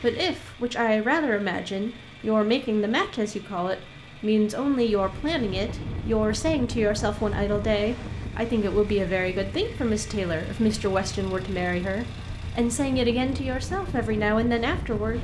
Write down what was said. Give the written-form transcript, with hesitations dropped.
But if, which I rather imagine, your making the match, as you call it, means only you're planning it, you're saying to yourself one idle day, I think it will be a very good thing for Miss Taylor if Mr. Weston were to marry her, and saying it again to yourself every now and then afterward,